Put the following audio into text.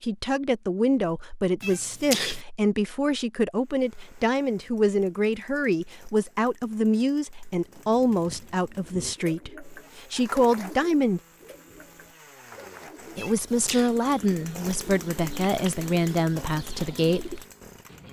He tugged at the window, but it was stiff, and before she could open it, Diamond, who was in a great hurry, was out of the mews and almost out of the street. She called, "Diamond!" "It was Mr. Aladdin," whispered Rebecca as they ran down the path to the gate.